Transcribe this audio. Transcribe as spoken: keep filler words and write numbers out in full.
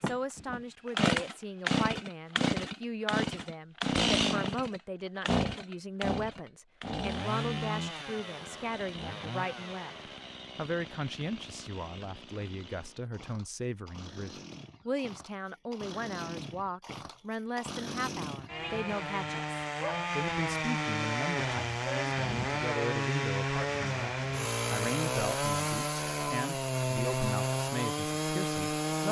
So astonished were they at seeing a white man within a few yards of them that for a moment they did not think of using their weapons, and Ronald dashed through them, scattering them to right and left. How very conscientious you are, laughed Lady Augusta, her tone savoring of rigid. Williamstown only one hour's walk, run less than half hour. They'd no catch us. They had been speaking in an undertone, standing together at a window apart from the rest. Irene fell from her boots, and, to the open-mouthed dismay of Missus Pearson,